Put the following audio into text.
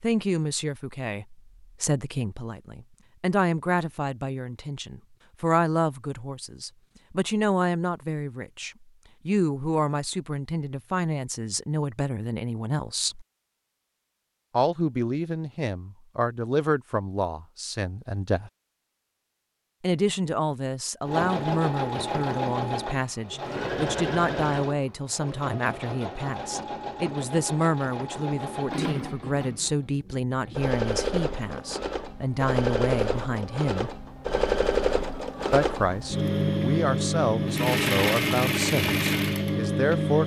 "Thank you, Monsieur Fouquet," said the king politely, "and I am gratified by your intention, for I love good horses. But you know I am not very rich. You, who are my superintendent of finances, know it better than anyone else." All who believe in him are delivered from law, sin, and death. In addition to all this, a loud murmur was heard along his passage, which did not die away till some time after he had passed. It was this murmur which Louis XIV regretted so deeply not hearing as he passed, and dying away behind him. By Christ, we ourselves also are found sinners. Is therefore